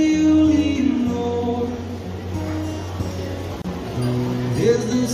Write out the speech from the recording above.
(no speech)